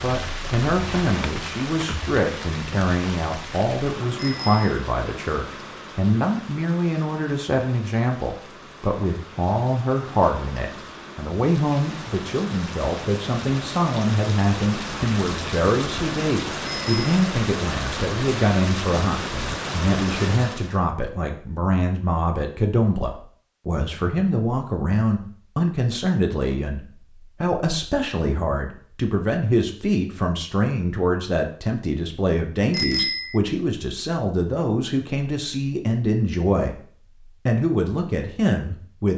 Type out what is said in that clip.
But in her family, she was strict in carrying out all that was required by the church, and not merely in order to set an example, but with all her heart in it. On the way home, the children felt that something solemn had happened and were very sedate. We began to think at last that we had got in for a hot one, and that we should have to drop it like Moran's mob at Kadombla was for him to walk around unconcernedly and how especially hard to prevent his feet from straying towards that tempting display of dainties which he was to sell to those who came to see and enjoy, and who would look at him with